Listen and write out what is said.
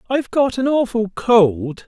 I've got an awful cold.